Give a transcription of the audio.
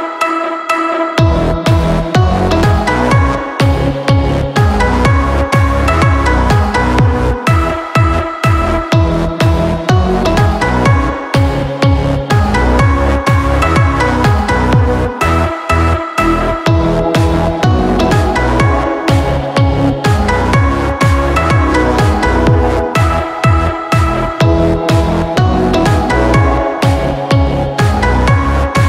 (no speech)